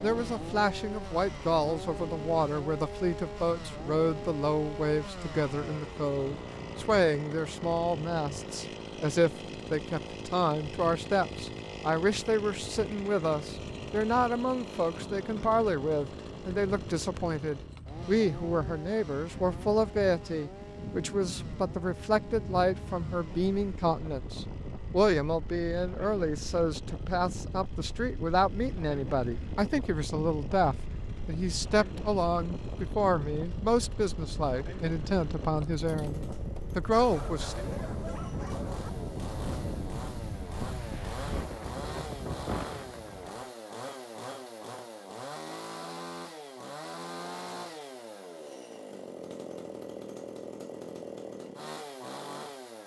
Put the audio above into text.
There was a flashing of white gulls over the water where the fleet of boats rode the low waves together in the cove, swaying their small masts as if they kept time to our steps. I wish they were sitting with us. They're not among folks they can parley with, and they looked disappointed. We, who were her neighbors, were full of gaiety, which was but the reflected light from her beaming countenance. William'll be in early so's to pass up the street without meeting anybody. I think he was a little deaf, but he stepped along before me, most businesslike and intent upon his errand. The grove was